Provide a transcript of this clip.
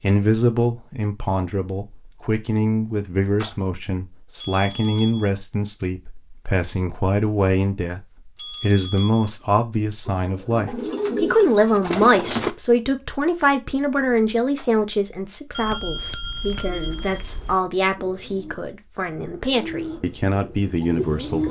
invisible, imponderable, quickening with vigorous motion, slackening in rest and sleep, passing quite away in death. It is the most obvious sign of life. He couldn't live on mice, so he took 25 peanut butter and jelly sandwiches and 6 apples, because that's all the apples he could find in the pantry. He cannot be the universal